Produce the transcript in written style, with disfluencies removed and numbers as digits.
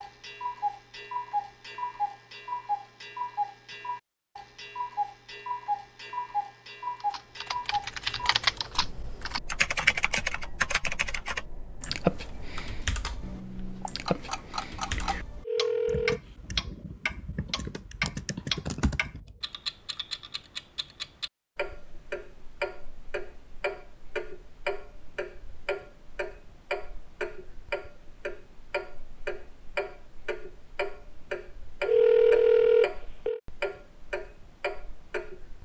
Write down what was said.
(no speech)